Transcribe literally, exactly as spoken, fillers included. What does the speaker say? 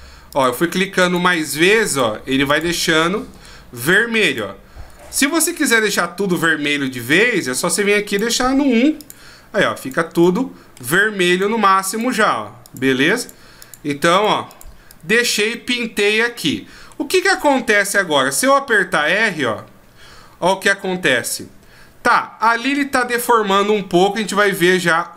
Ó, eu fui clicando mais vezes, ó, ele vai deixando vermelho, ó. Se você quiser deixar tudo vermelho de vez, é só você vir aqui e deixar no um. Aí, ó, fica tudo vermelho no máximo já, ó. Beleza? Então, ó, deixei e pintei aqui. O que que acontece agora? Se eu apertar R, ó, ó o que acontece. Tá, ali ele tá deformando um pouco, a gente vai ver já